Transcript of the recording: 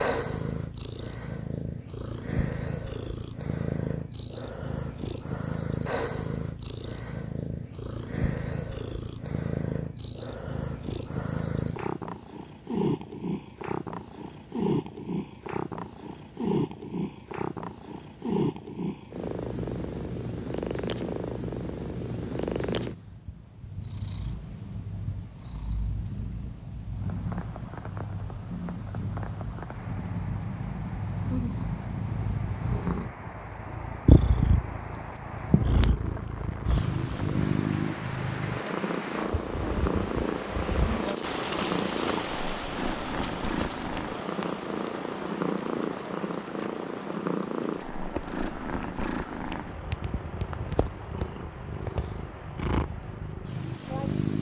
(no speech)